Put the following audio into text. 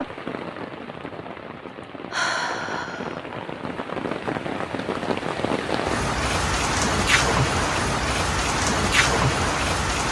(no speech)